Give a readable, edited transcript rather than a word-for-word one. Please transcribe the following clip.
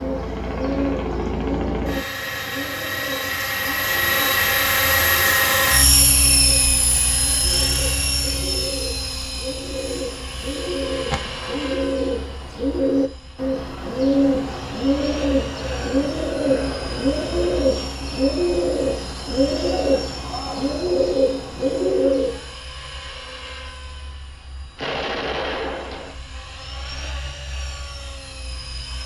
(no speech)